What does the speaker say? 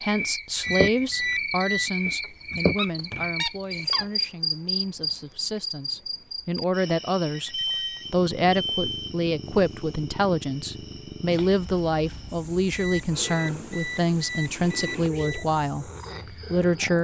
Hence, slaves, artisans, and women are employed in furnishing the means of subsistence, in order that others, those adequately equipped with intelligence, may live the life of leisurely concern with things intrinsically worth while, literature,